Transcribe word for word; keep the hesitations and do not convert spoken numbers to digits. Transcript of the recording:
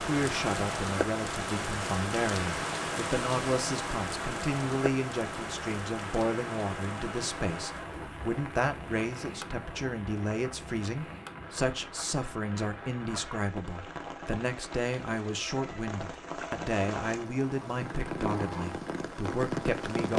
We were shut up in a relatively confined area, with the Nautilus's pumps continually injecting streams of boiling water into this space. Wouldn't that raise its temperature and delay its freezing? Such sufferings are indescribable. The next day I was short-winded. That day I wielded my pick doggedly. The work kept me going.